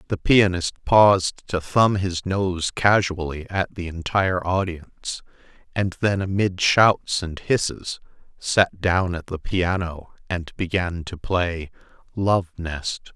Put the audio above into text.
The pianist paused to thumb his nose casually at the entire audience, and then amid shouts and hisses, sat down at the piano and began to play Love Nest.